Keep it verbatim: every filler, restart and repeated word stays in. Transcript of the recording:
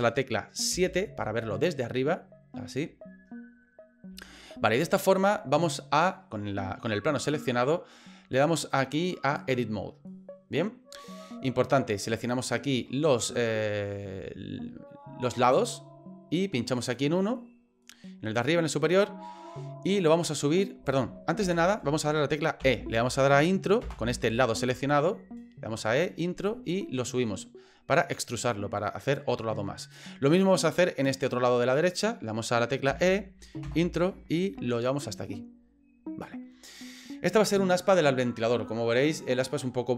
la tecla siete para verlo desde arriba, así. Vale, y de esta forma vamos a, con, la, con el plano seleccionado, le damos aquí a Edit Mode. Bien, importante, seleccionamos aquí los, eh, los lados y pinchamos aquí en uno, en el de arriba, en el superior, y lo vamos a subir, perdón, antes de nada vamos a darle a la tecla E, le vamos a dar a Intro con este lado seleccionado, le damos a E, Intro y lo subimos para extrusarlo, para hacer otro lado más. Lo mismo vamos a hacer en este otro lado de la derecha, le damos a la tecla E, Intro y lo llevamos hasta aquí. Vale. Esta va a ser un aspa del ventilador, como veréis el aspa es un poco